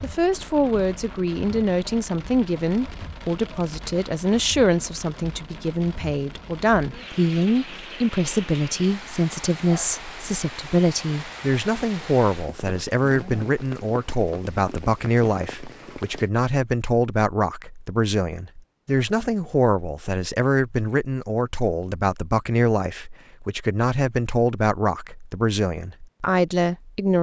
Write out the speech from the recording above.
The first 4 words agree in denoting something given or deposited as an assurance of something to be given, paid, or done. Healing, impressibility, sensitiveness, susceptibility. There's nothing horrible that has ever been written or told about the buccaneer life which could not have been told about Rock, the Brazilian. There's nothing horrible that has ever been written or told about the buccaneer life which could not have been told about Rock, the Brazilian. Idler, ignorant.